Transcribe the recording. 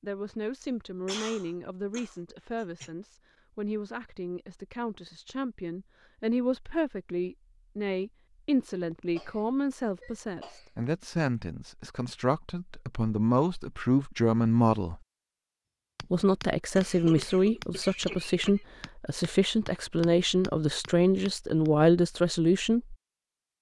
there was no symptom remaining of the recent effervescence when he was acting as the Countess's champion, and he was perfectly, nay, insolently calm and self-possessed. And that sentence is constructed upon the most approved German model. Was not the excessive misery of such a position a sufficient explanation of the strangest and wildest resolution?